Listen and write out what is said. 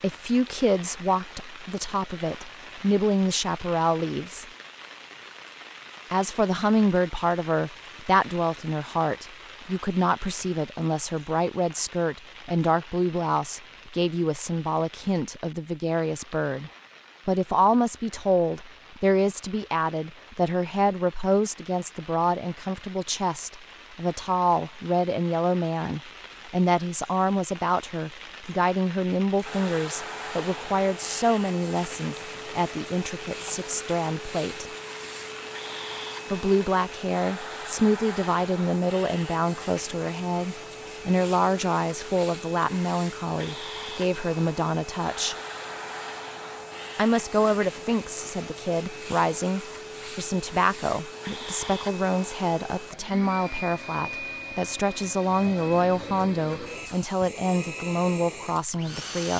A few kids walked the top of it, nibbling the chaparral leaves. As for the hummingbird part of her, that dwelt in her heart. You could not perceive it unless her bright red skirt and dark blue blouse gave you a symbolic hint of the gregarious bird. But if all must be told, there is to be added that her head reposed against the broad and comfortable chest of a tall red and yellow man, and that his arm was about her, guiding her nimble fingers that required so many lessons at the intricate 6-strand plait. Her blue-black hair, smoothly divided in the middle and bound close to her head, and her large eyes full of the Latin melancholy, gave her the Madonna touch. "I must go over to Fink's," said the kid, rising, "for some tobacco." The speckled roan's head up the 10-mile paraflat that stretches along the Arroyo Hondo until it ends at the Lone Wolf crossing of the Frio.